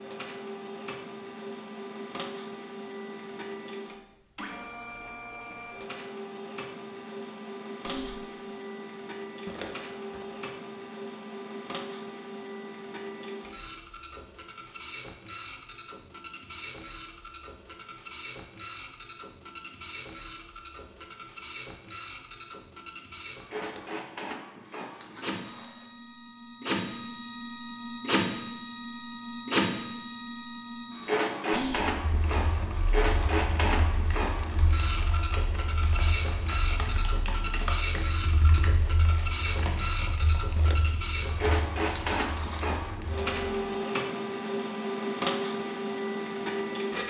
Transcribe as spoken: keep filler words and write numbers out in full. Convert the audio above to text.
(no speech)